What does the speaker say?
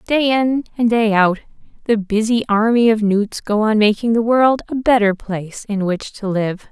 Day in and day out, the busy army of newts go on making the world a better place in which to live.